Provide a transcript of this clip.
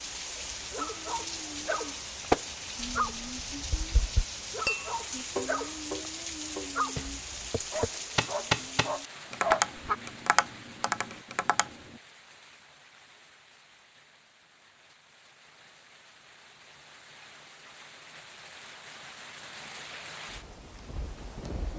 (no speech)